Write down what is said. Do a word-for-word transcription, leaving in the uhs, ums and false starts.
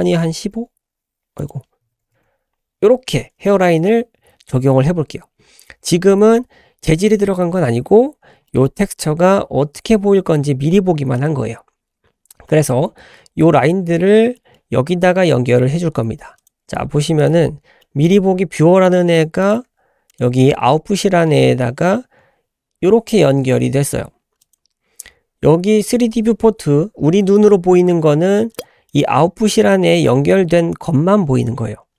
아니 한 십오? 아이고. 이렇게 헤어라인을 적용을 해볼게요. 지금은 재질이 들어간 건 아니고 요 텍스처가 어떻게 보일 건지 미리 보기만 한 거예요. 그래서 요 라인들을 여기다가 연결을 해줄 겁니다. 자, 보시면은 미리 보기 뷰어라는 애가 여기 아웃풋이라는 애에다가 이렇게 연결이 됐어요. 여기 쓰리디 뷰포트 우리 눈으로 보이는 거는 이 아웃풋이라는 애에 연결된 것만 보이는 거예요.